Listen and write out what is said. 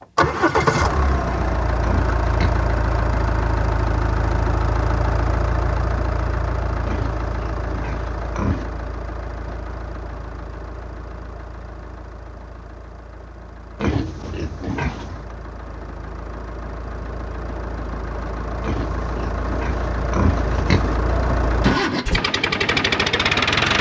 (no speech)